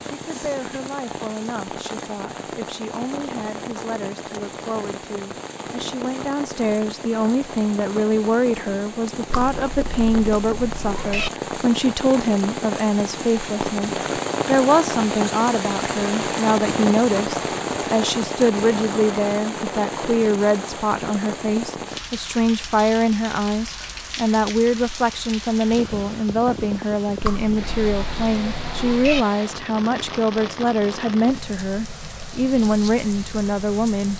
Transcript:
She could bear her life well enough, she thought, if she only had his letters to look forward to. As she went downstairs the only thing that really worried her was the thought of the pain Gilbert would suffer when she told him of Anna's faithlessness. There was something odd about her, now that he noticed, as she stood rigidly there with that queer red spot on her face, the strange fire in her eyes, and that weird reflection from the maple enveloping her like an immaterial flame. She realized how much Gilbert's letters had meant to her, even when written to another woman.